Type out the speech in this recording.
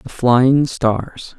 The Flying Stars.